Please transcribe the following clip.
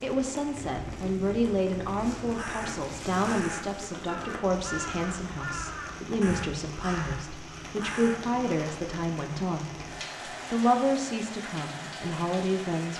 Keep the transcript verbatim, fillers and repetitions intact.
It was sunset when Bertie laid an armful of parcels down on the steps of Doctor Forbes's handsome house, the Mistress of Pinehurst, which grew quieter as the time went on. The lovers ceased to come, and holiday friends